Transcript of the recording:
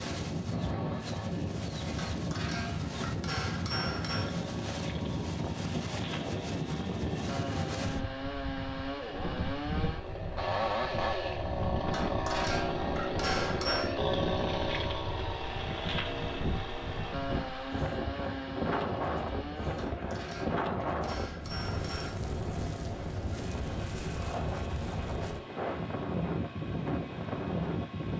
(no speech)